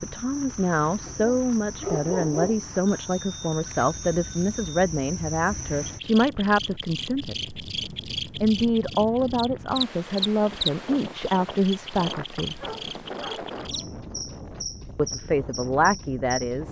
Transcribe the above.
But Tom was now so much better, and Letty so much like her former self, that if Mrs. Redmain had asked her, she might perhaps have consented. Indeed, all about its office had loved him, each after his faculty. With the faith of a lackey, that is,